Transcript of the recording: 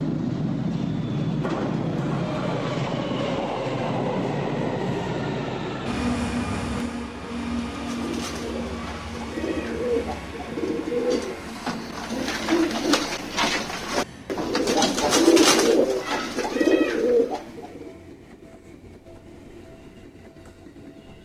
(no speech)